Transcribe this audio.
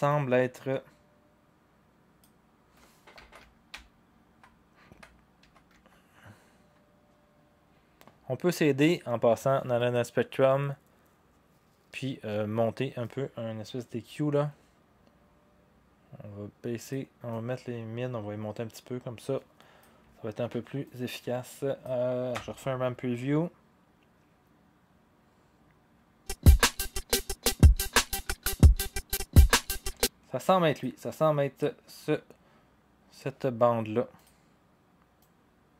semble être... On peut s'aider en passant dans le spectrum, puis monter un peu un espèce d'EQ là. On va baisser, on va mettre les mines, on va les monter un petit peu comme ça. Ça va être un peu plus efficace. Je refais un RAM preview. Ça semble être lui, ça semble être cette bande là.